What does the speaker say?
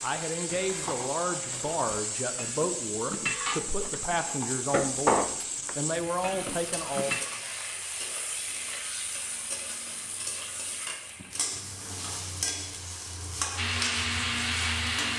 I had engaged a large barge at the boat wharf to put the passengers on board, and they were all taken off.